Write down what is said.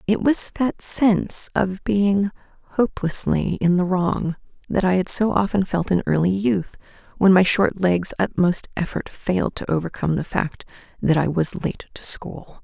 It was that sense of being hopelessly in the wrong that I had so often felt in early youth, when my short legs' utmost effort failed to overcome the fact that I was late to school.